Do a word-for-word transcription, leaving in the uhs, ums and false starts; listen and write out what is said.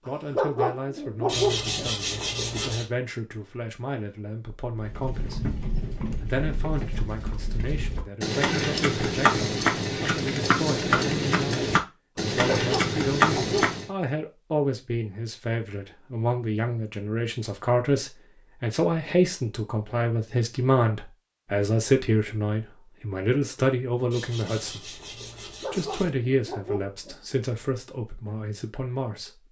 Not until their lights were not under the sun did I venture to flash my little lamp upon my compass, and then I found to my consternation that a fragment of the projectile had utterly destroyed everything around me, as well as my speedo. I had always been his favourite among the younger generations of carters, and so I hastened to comply with his demand. As I sit here tonight, in my little study overlooking the Hudson, just twenty years have elapsed since I first opened my eyes upon Mars.